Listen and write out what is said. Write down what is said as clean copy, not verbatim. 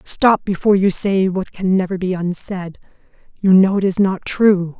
Stop before you say what can never be unsaid. You know it is not true.